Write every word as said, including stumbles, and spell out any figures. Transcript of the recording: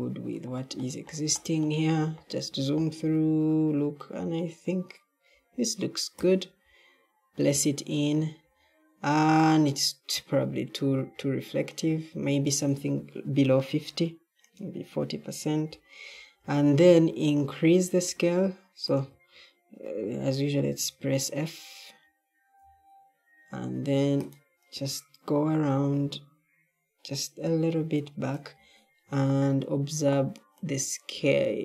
with what is existing here. Just zoom through, look, and I think this looks good. Place it in, and it's probably too too reflective. Maybe something below fifty, maybe forty percent, and then increase the scale. So uh, as usual, let's press F, and then just go around just a little bit back and observe the scale.